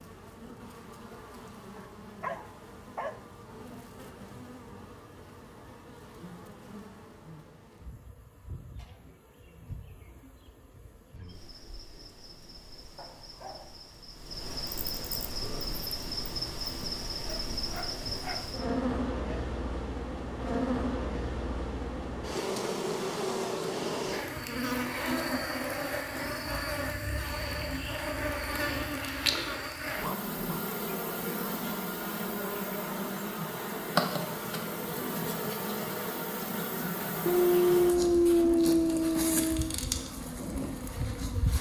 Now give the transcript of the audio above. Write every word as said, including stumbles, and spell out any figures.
(no speech)